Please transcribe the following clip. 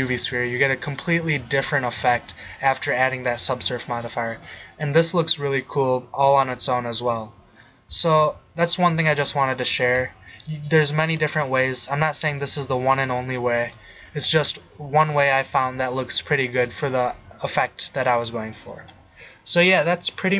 UV sphere, you get a completely different effect after adding that subsurf modifier. And this looks really cool all on its own as well. So that's one thing I just wanted to share. There's many different ways. I'm not saying this is the one and only way. It's just one way I found that looks pretty good for the effect that I was going for. So yeah, that's pretty